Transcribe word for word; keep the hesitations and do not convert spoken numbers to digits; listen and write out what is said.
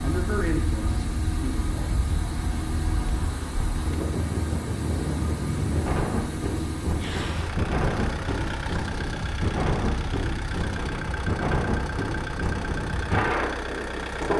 And the third influence.